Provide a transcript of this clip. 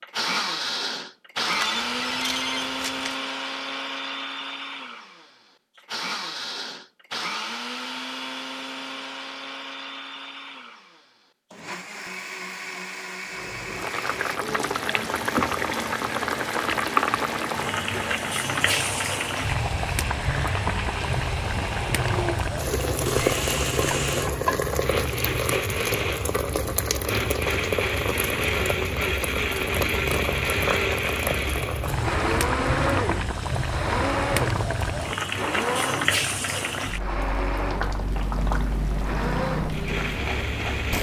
(no speech)